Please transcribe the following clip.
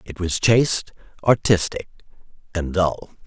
It was chaste, artistic, and dull.